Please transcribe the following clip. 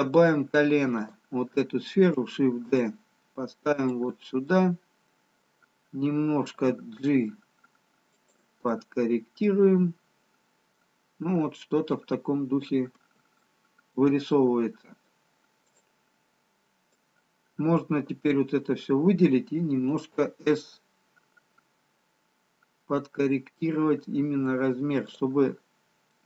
Добавим колено, вот эту сферу Shift D, поставим вот сюда, немножко G подкорректируем. Ну вот что-то в таком духе вырисовывается. Можно теперь вот это все выделить и немножко S подкорректировать именно размер, чтобы